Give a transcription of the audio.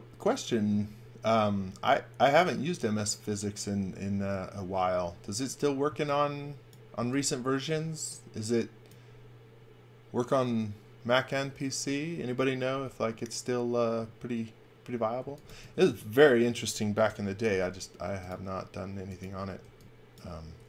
Question. I haven't used MS Physics in a while. Does it still working on recent versions? Is it work on Mac and PC? Anybody know if like it's still pretty viable? It was very interesting back in the day. I have not done anything on it